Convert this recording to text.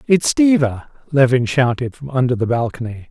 "It's Steva!" Levin shouted from under the balcony.